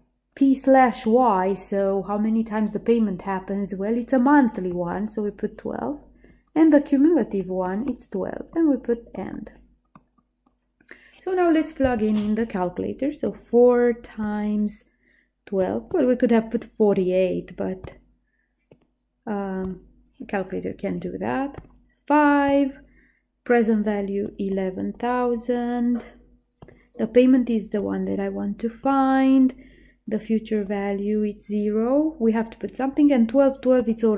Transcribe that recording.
P/Y, so how many times the payment happens? Well, it's a monthly one, so we put 12. And the cumulative one, it's 12, and we put end. So now let's plug in the calculator. So 4 times 12, well, we could have put 48, but the calculator can't do that. 5, present value 11,000. The payment is the one that I want to find. The future value, it's 0. We have to put something, and 12, it's already